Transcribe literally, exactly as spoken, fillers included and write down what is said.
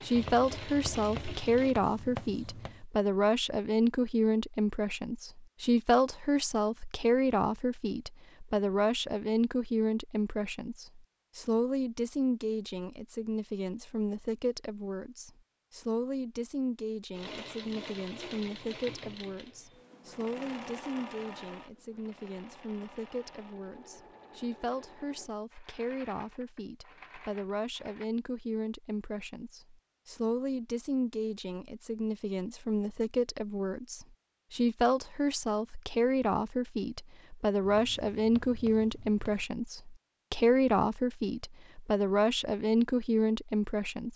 She felt herself carried off her feet by the rush of incoherent impressions. She felt herself carried off her feet by the rush of incoherent impressions, slowly disengaging its significance from the thicket of words. Slowly disengaging its significance from the thicket of words. Slowly disengaging its significance from the thicket of words. She felt herself carried off her feet by the rush of incoherent impressions, slowly disengaging its significance from the thicket of words. She felt herself carried off her feet by the rush of incoherent impressions, carried off her feet by the rush of incoherent impressions.